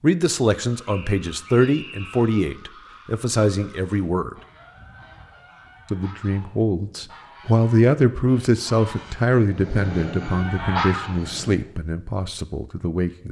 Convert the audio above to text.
Read the selections on pages 30 and 48, emphasizing every word. So the dream holds, while the other proves itself entirely dependent upon the condition of sleep and impossible to the waking